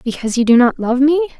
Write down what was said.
Because you do not love me?